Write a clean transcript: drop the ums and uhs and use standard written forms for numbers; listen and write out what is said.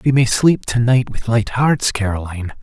We may sleep tonight with light hearts, Caroline.